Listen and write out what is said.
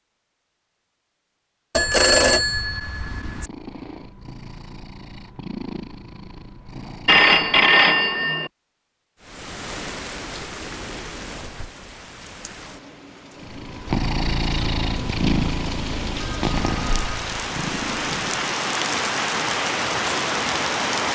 (no speech)